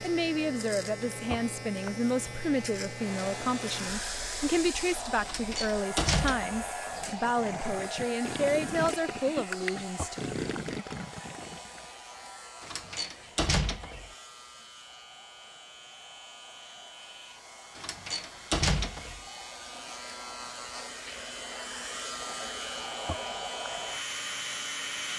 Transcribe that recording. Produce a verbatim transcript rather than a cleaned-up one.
It may be observed that this hand spinning is the most primitive of female accomplishments and can be traced back to the earliest times. Ballad poetry and fairy tales are full of allusions to it.